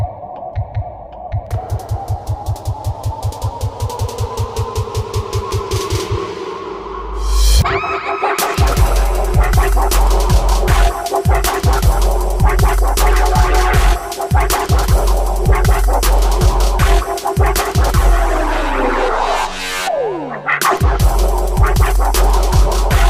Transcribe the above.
(no speech)